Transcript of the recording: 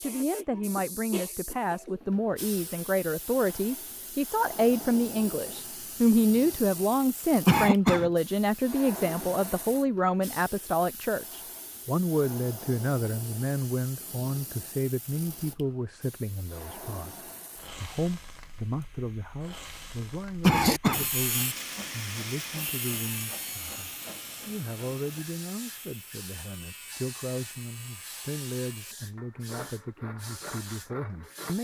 To the end that he might bring this to pass with the more ease and greater authority, he sought aid from the English, whom he knew to have long since framed their religion after the example of the Holy Roman Apostolic Church. One word led to another, and the man went on to say that many people were settling in those parts. At home, the master of the house was lying on the oven, and he listened to the wind. "You have already been answered," said the hermit, still crouching on his thin legs and looking up at the king who stood before him.